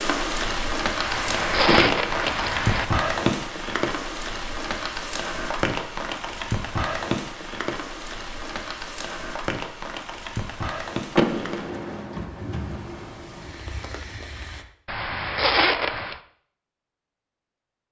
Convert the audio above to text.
(no speech)